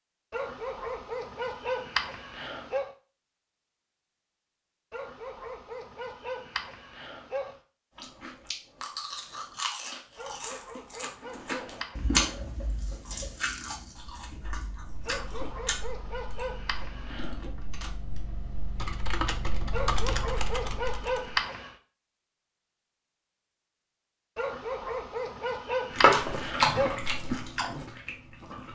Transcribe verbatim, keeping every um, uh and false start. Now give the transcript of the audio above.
(no speech)